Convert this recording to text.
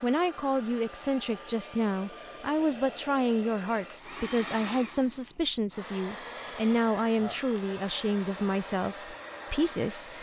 When I called you eccentric just now, I was but trying your heart, because I had some suspicions of you, and now I am truly ashamed of myself. Pieces,